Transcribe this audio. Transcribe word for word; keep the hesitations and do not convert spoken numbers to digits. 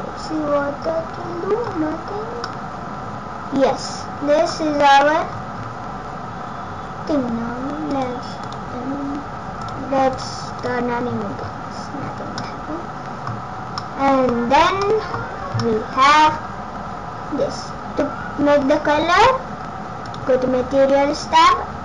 See what that can do? Nothing. Yes, this is our thing now. Let's um, let's turn animations. Nothing happened. And then we have this. To make the color, go to Materials tab